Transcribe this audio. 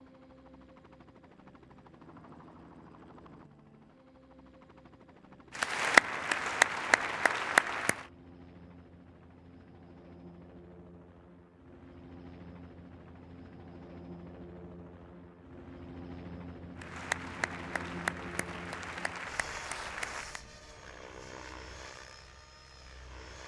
(no speech)